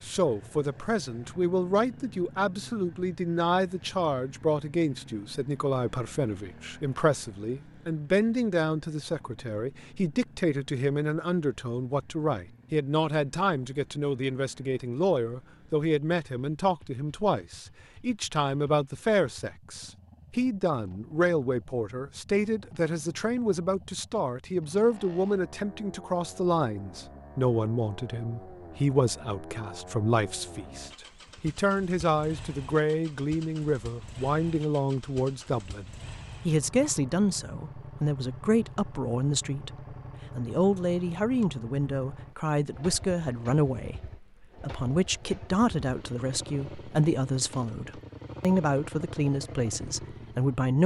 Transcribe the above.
So, for the present, we will write that you absolutely deny the charge brought against you, said Nikolai Parfenovitch, impressively, and bending down to the secretary, he dictated to him in an undertone what to write. He had not had time to get to know the investigating lawyer, though he had met him and talked to him twice, each time about the fair sex. P. Dunn, railway porter, stated that as the train was about to start, he observed a woman attempting to cross the lines. No one wanted him. He was outcast from life's feast. He turned his eyes to the grey, gleaming river winding along towards Dublin. He had scarcely done so when there was a great uproar in the street, and the old lady, hurrying to the window, cried that Whisker had run away, upon which Kit darted out to the rescue, and the others followed, running about for the cleanest places, and would by no